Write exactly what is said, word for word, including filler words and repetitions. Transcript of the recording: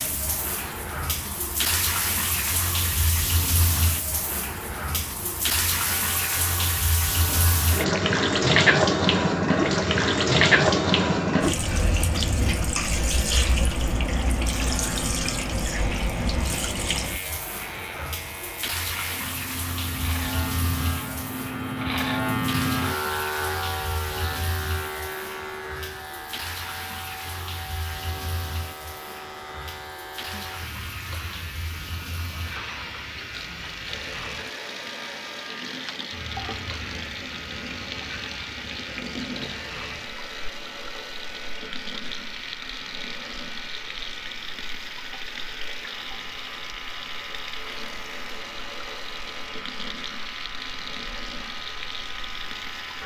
(no speech)